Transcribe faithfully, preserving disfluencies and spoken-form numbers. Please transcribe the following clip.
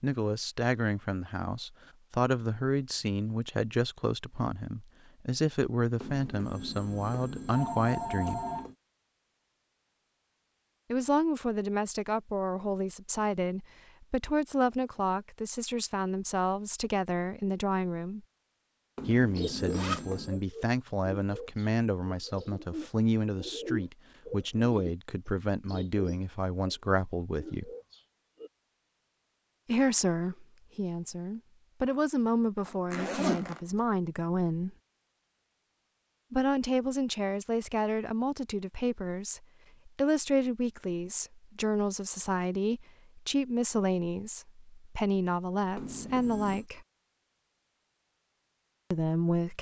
Nicholas, staggering from the house, thought of the hurried scene which had just closed upon him, as if it were the phantom of some wild, unquiet dream. It was long before the domestic uproar wholly subsided, but towards eleven o'clock the sisters found themselves together in the drawing-room. "Hear me," said Nicholas, "and be thankful I have enough command over myself not to fling you into the street, which no aid could prevent my doing if I once grappled with you." "Here, sir," he answered, but it was a moment before he could make up his mind to go in. But on tables and chairs lay scattered a multitude of papers, illustrated weeklies, journals of society, cheap miscellanies, penny novelettes, and the like. Them with